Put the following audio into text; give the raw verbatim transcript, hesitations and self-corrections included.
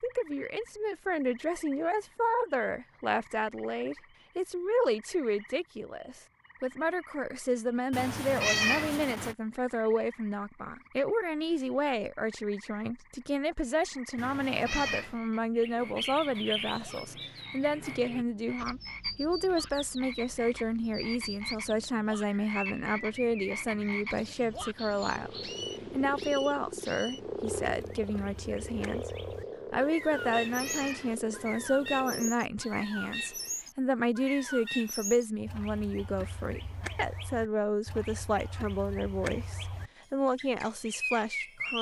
Think of your intimate friend addressing you as father, laughed Adelaide. It's really too ridiculous. With muttered curses, the men bent to their oars, and every minute took them further away from Knockbot. It were an easy way, Archie rejoined, to gain in possession to nominate a puppet from among the nobles already your vassals, and then to get him to do harm. He will do his best to make your sojourn here easy until such time as I may have an opportunity of sending you by ship to Carlisle. And now farewell, sir, he said, giving Archie his hand. I regret that an unkind chance has thrown so gallant a knight into my hands, and that my duty to the king forbids me from letting you go free, said Rose with a slight tremble in her voice, and looking at Elsie's flesh